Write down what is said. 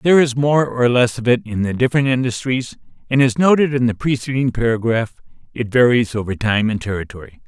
There is more or less of it in the different industries, and as noted in the preceding paragraph, it varies over time and territory.